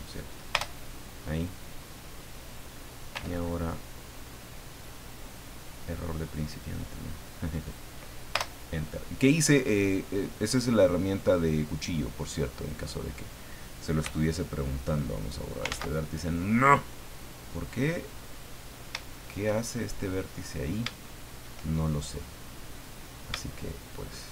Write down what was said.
Sì. Ahí. Y ahora error de principiante, ¿no? Enter. ¿Qué hice? Esa es la herramienta de cuchillo, por cierto, en caso de que se lo estuviese preguntando. Vamos a borrar este vértice. ¡No! ¿Por qué? ¿Qué hace este vértice ahí? No lo sé. Así que, pues,